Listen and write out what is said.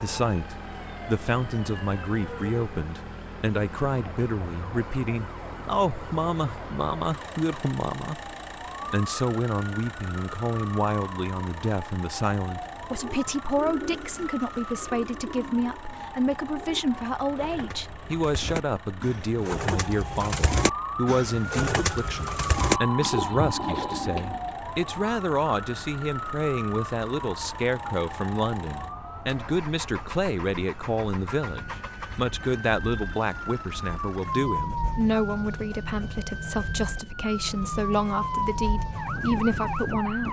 The sight, the fountains of my grief reopened, and I cried bitterly, repeating, "Oh, mamma, mamma, little mamma!" and so went on weeping and calling wildly on the deaf and the silent. What a pity poor old Dixon could not be persuaded to give me up and make a provision for her old age. He was shut up a good deal with my dear father, who was in deep affliction, and Mrs. Rusk used to say, "It's rather odd to see him praying with that little scarecrow from London, and good Mr. Clay ready at call in the village. Much good that little black whippersnapper will do him." No one would read a pamphlet of self-justification so long after the deed, even if I put one out.